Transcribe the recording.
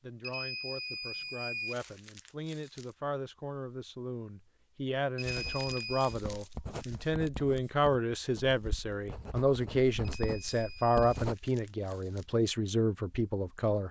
Then drawing forth the proscribed weapon, and flinging it to the farthest corner of the saloon, he added in a tone of bravado, intended to encowardice his adversary: on those occasions they had sat far up in the peanut gallery, in the place reserved for people of color.